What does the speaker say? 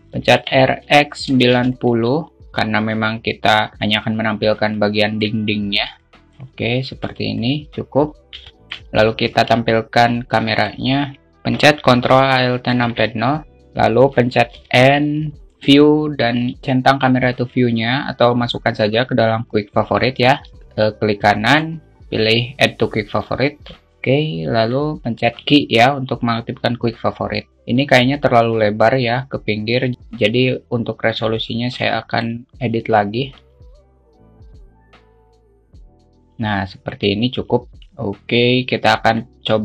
Pencet RX90 karena memang kita hanya akan menampilkan bagian dindingnya. Oke, seperti ini cukup. Lalu kita tampilkan kameranya. Pencet Ctrl Alt 6 Pad 0, lalu pencet N View dan centang kamera to view-nya atau masukkan saja ke dalam Quick Favorite ya. Klik kanan, pilih Add to Quick Favorite. Oke, lalu pencet key ya untuk mengaktifkan Quick Favorite. Ini kayaknya terlalu lebar ya ke pinggir, jadi untuk resolusinya saya akan edit lagi. Nah, seperti ini cukup. Oke, kita akan coba